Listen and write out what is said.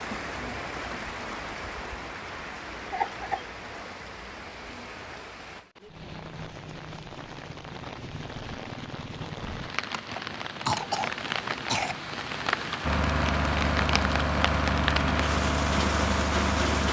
(no speech)